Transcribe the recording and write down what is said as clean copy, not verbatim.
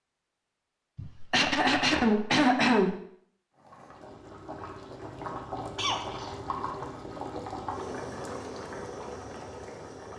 (no speech)